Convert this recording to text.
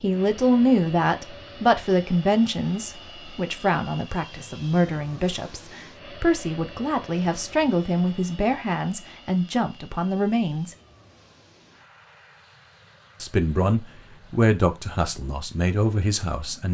He little knew that, but for the conventions, which frown on the practice of murdering bishops, Percy would gladly have strangled him with his bare hands and jumped upon the remains. Spinbronn, where Dr. Hasselnoss made over his house and